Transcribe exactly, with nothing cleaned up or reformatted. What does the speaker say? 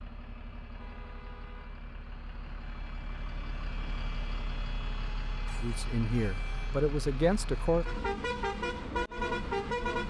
In here, but it was against a court.